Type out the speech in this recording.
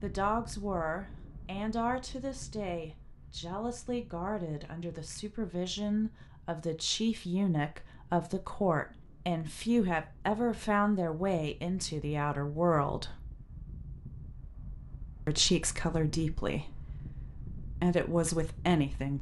The dogs were, and are to this day, jealously guarded under the supervision of the chief eunuch of the court, and few have ever found their way into the outer world. Her cheeks colored deeply, and it was with anything